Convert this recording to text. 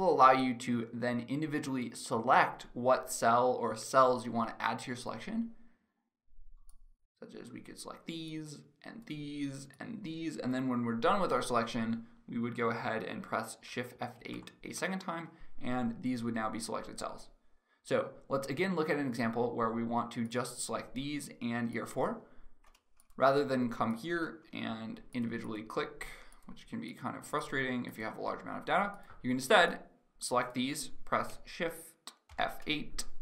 will allow you to then individually select what cell or cells you want to add to your selection, such as we could select these, and these, and these, and then when we're done with our selection, we would go ahead and press Shift F8 a second time, and these would now be selected cells. So let's again look at an example where we want to just select these and year 4, rather than come here and individually click, which can be kind of frustrating if you have a large amount of data. You can instead select these, press Shift F8,